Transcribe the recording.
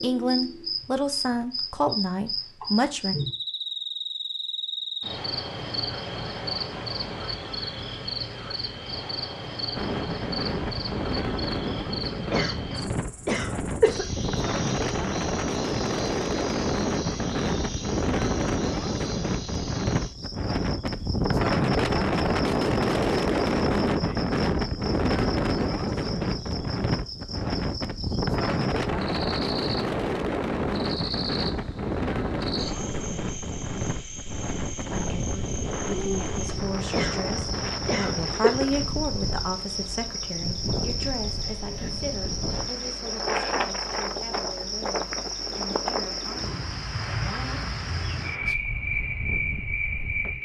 England, Little Sun, Cold Night, Much Rain. Hardly accord with the office of secretary. Your dress, as I consider, is a sort of disguise to a cavalier woman and the air of honor.